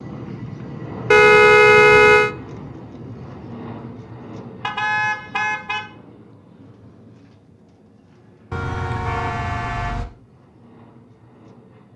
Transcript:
(no speech)